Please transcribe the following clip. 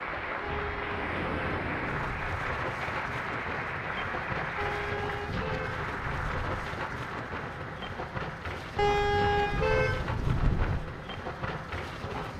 (no speech)